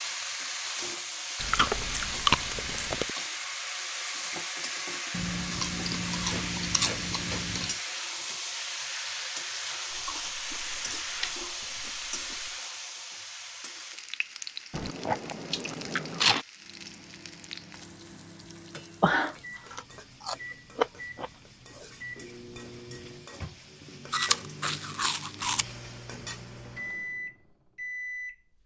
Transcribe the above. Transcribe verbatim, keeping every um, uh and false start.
(no speech)